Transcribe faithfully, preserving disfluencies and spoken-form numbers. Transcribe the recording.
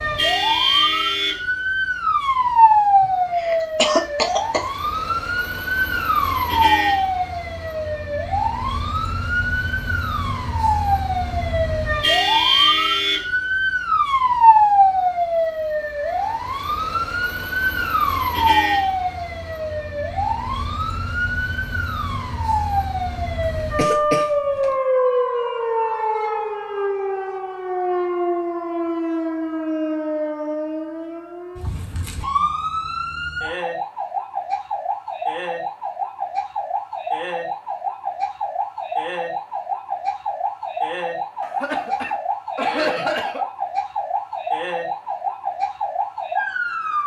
(no speech)